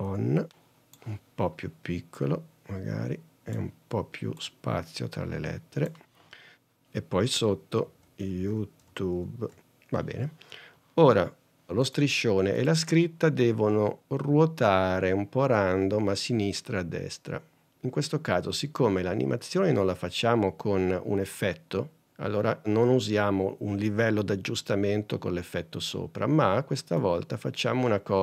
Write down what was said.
on, un po' più piccolo magari e un po' più spazio tra le lettere, e poi sotto YouTube. Va bene. Ora lo striscione e la scritta devono ruotare un po' random a sinistra e a destra. In questo caso, siccome l'animazione non la facciamo con un effetto, allora non usiamo un livello d'aggiustamento con l'effetto sopra, ma questa volta facciamo una cosa